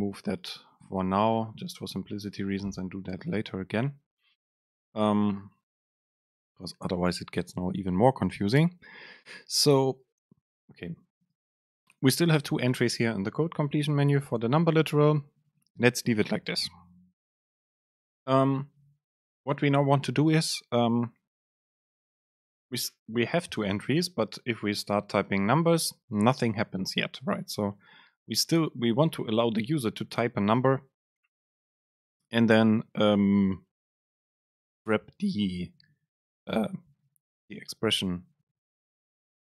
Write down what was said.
move that for now, just for simplicity reasons, and do that later again. Because otherwise it gets now even more confusing. So, okay. We still have 2 entries here in the code completion menu for the number literal. Let's leave it like this. What we now want to do is, we have 2 entries, but if we start typing numbers, nothing happens yet, right? So we want to allow the user to type a number and then grab the expression